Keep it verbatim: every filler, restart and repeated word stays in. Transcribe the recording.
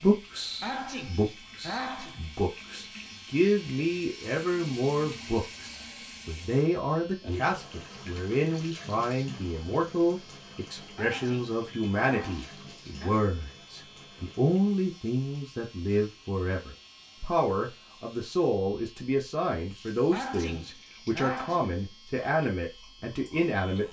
Books, books, books, give me ever more books, for they are the caskets wherein we find the immortal expressions of humanity, words, the only things that live forever. Power of the soul is to be assigned for those things which are common to animate and to inanimate